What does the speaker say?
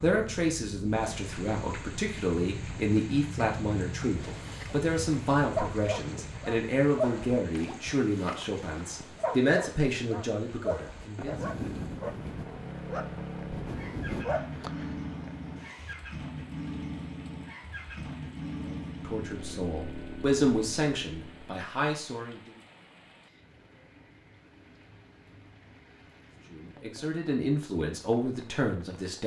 There are traces of the master throughout, particularly in the E-flat minor trio, but there are some vile progressions and an air of vulgarity surely not Chopin's. The Emancipation of Jolly Pagoda. Tortured soul. Wisdom was sanctioned by high-soaring exerted an influence over the turns of this